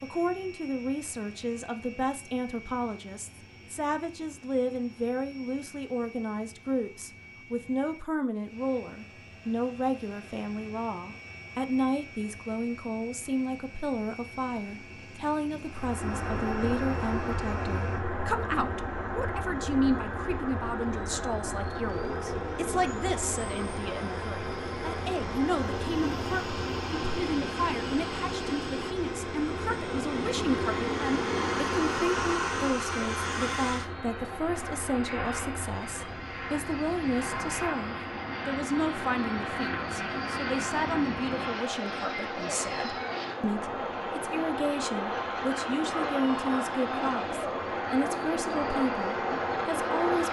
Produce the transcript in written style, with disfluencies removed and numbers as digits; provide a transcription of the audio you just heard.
According to the researches of the best anthropologists, savages live in very loosely organized groups, with no permanent ruler, no regular family law. At night, these glowing coals seem like a pillar of fire, telling of the presence of their leader and protector. Come out! Whatever do you mean by creeping about under the stalls like earwigs? It's like this, said Anthea in a hurry. That egg, you know, that came in the carpet. We put it in the fire, and it hatched into the phoenix, and the carpet was a wishing carpet, and it completely illustrates the fact that the first essential of success is the willingness to serve. There was no finding the phoenix, so they sat on the beautiful wishing carpet and said, "It's irrigation, which usually guarantees good crops, and its versatile people has always